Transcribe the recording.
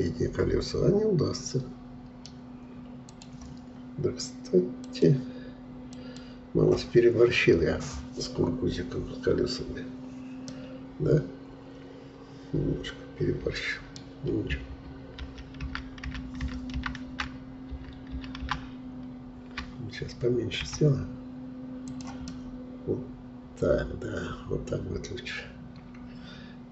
Передние колеса, не удастся. Да, кстати, мало переборщил я с кургузиком, с колесами. Да? Немножко переборщил. Ничего. Сейчас поменьше сделаем. Вот так, да. Вот так будет лучше.